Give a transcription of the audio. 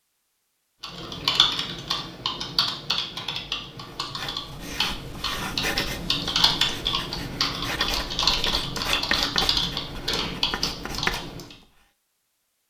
(no speech)